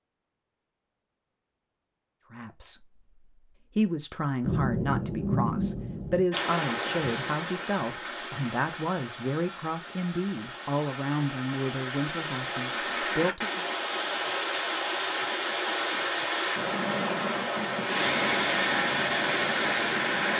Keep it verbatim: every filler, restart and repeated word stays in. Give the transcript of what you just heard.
Traps. He was trying hard not to be cross, but his eyes showed how he felt, and that was very cross indeed. All around them were their winter houses, built to